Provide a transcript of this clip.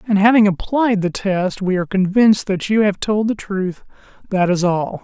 And having applied the test, we are convinced that you have told the truth. That is all.